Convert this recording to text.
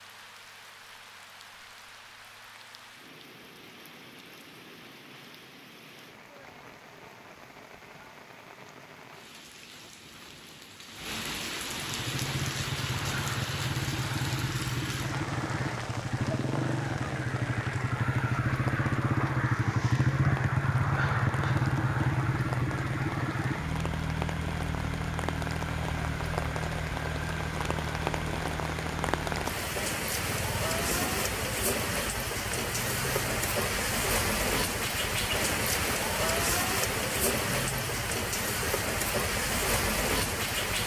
(no speech)